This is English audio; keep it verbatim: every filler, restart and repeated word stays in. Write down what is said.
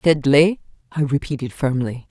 Deadly? I repeated firmly.